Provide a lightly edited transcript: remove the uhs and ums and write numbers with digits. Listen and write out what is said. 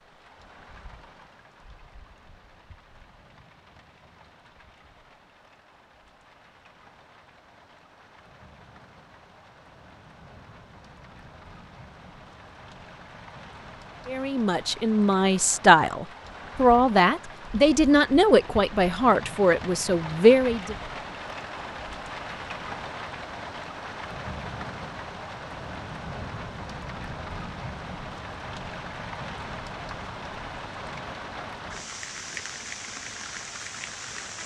Very much in my style. For all that, they did not know it quite by heart, for it was so very different.